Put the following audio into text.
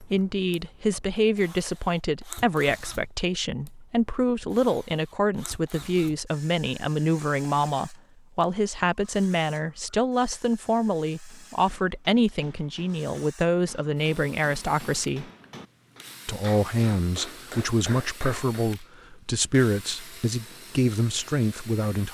Indeed, his behavior disappointed every expectation and proved little in accordance with the views of many a maneuvering mama, while his habits and manner, still less than formally, offered anything congenial with those of the neighboring aristocracy. To all hands, which was much preferable to spirits, as it gave them strength without